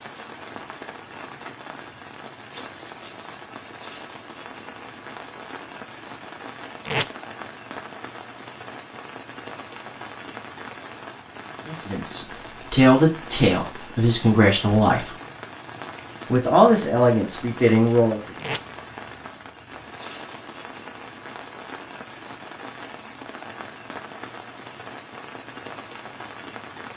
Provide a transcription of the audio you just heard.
Incidents tell the tale of his congressional life. With all this elegance befitting royalty.